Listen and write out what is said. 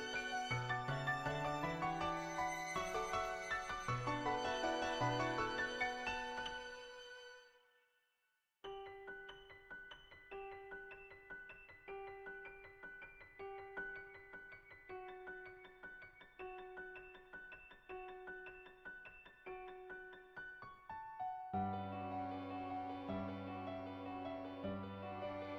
(no speech)